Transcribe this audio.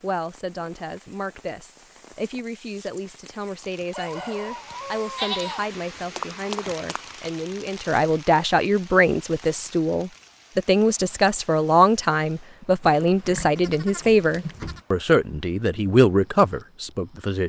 "Well," said Dantes, "mark this. If you refuse at least to tell Mercedes I am here, I will someday hide myself behind the door, and when you enter I will dash out your brains with this stool." The thing was discussed for a long time, but finally decided in his favor. "For a certainty that he will recover," spoke the physician.